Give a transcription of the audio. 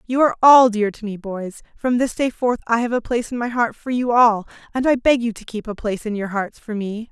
You are all dear to me, boys. From this day forth I have a place in my heart for you all, and I beg you to keep a place in your hearts for me.